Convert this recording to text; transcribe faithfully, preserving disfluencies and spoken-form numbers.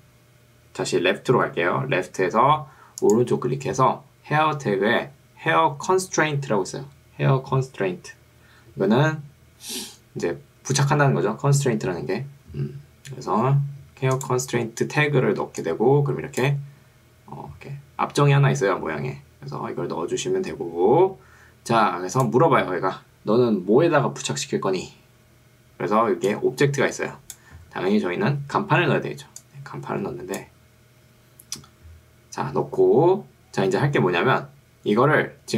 다시 left로 갈게요. left에서 오른쪽 클릭해서 헤어 태그에 헤어 constraint라고 있어요. 헤어 constraint. 이거는 이제 부착한다는 거죠. constraint라는 게. 음, 그래서 헤어 constraint 태그를 넣게 되고, 그럼 이렇게, 어, 이렇게 앞정이 하나 있어요, 모양에. 그래서 이걸 넣어주시면 되고, 자, 그래서 물어봐요, 얘가. 너는 뭐에다가 부착시킬 거니? 그래서 이게 오브젝트가 있어요. 당연히 저희는 간판을 넣어야 되겠죠. 간판을 넣는데, 자, 넣고, 자, 이제 할 게 뭐냐면, 이거를 지금